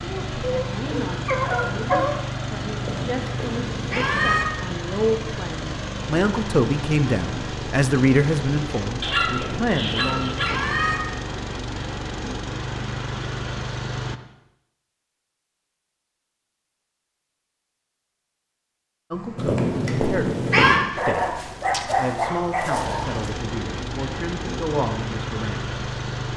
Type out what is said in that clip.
My Uncle Toby came down, as the reader has been informed, and planned along the shore. Uncle Toby prepared for the day. I have a small account settled with the reader before Trim could go on with Mr. Rand.